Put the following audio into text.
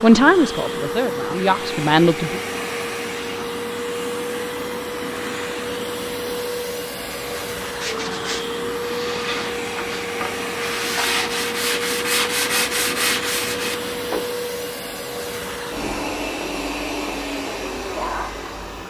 When time was called for the third round, the Oxford man looked at